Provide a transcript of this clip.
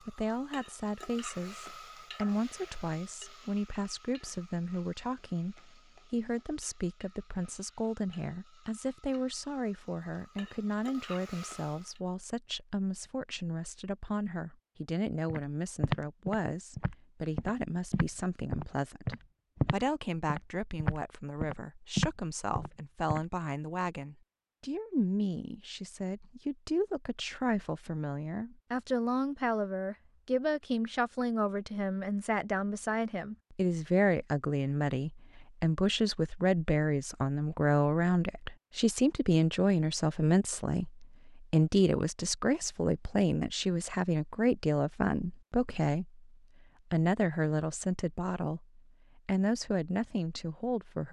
but they all had sad faces, and once or twice, when he passed groups of them who were talking, he heard them speak of the Princess Goldenhair, as if they were sorry for her and could not enjoy themselves while such a misfortune rested upon her. He didn't know what a misanthrope was, but he thought it must be something unpleasant. Fidel came back dripping wet from the river, shook himself, and fell in behind the wagon. "Dear me," she said, "you do look a trifle familiar." After a long palaver, Gibba came shuffling over to him and sat down beside him. "It is very ugly and muddy, and bushes with red berries on them grow around it." She seemed to be enjoying herself immensely. Indeed, it was disgracefully plain that she was having a great deal of fun. Bouquet, another her little scented bottle, and those who had nothing to hold for